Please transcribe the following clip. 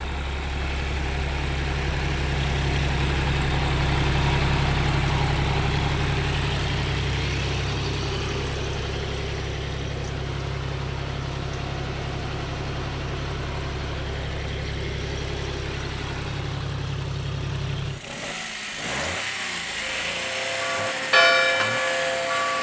(no speech)